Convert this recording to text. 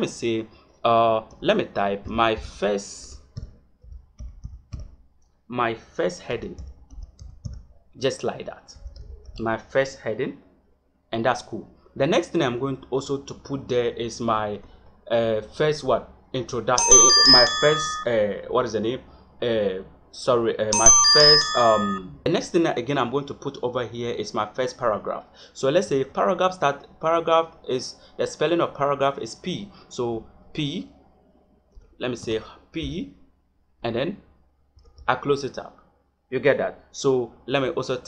me say let me type my first heading, just like that, my first heading, and that's cool. The next thing I'm going also to put there is my first introduction, my first what is the name, my first the next thing again I'm going to put over here is my first paragraph. So let's say paragraph is the spelling of paragraph is P, so P, let me say P, and then I close it up. You get that? So let me also